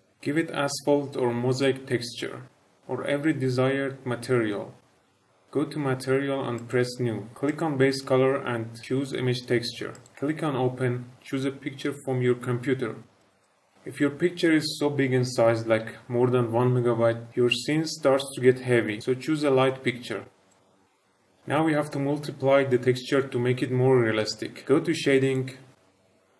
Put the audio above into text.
Give it asphalt or mosaic texture, or every desired material. Go to Material and press New. Click on Base Color and choose Image Texture. Click on Open. Choose a picture from your computer. If your picture is so big in size, like more than 1 MB, your scene starts to get heavy, so choose a light picture. Now we have to multiply the texture to make it more realistic. Go to Shading,